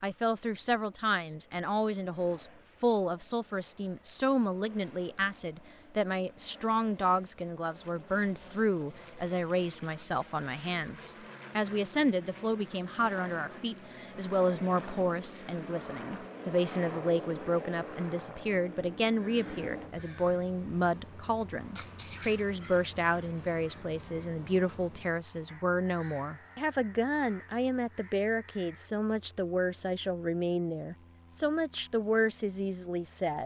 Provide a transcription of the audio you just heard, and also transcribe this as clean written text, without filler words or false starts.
I fell through several times, and always into holes full of sulfurous steam so malignantly acid that my strong dogskin gloves were burned through as I raised myself on my hands. As we ascended, the flow became hotter under our feet, as well as more porous and glistening. The basin of the lake was broken up and disappeared, but again reappeared as a boiling mud cauldron. Craters burst out in various places, and the beautiful terraces were no more. I have a gun. I am at the barricade. So much the worse I shall remain there. So much the worse is easily said.